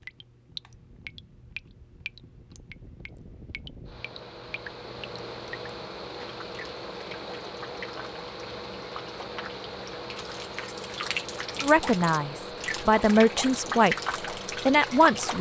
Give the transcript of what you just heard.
Recognize by the merchant's wife, then at once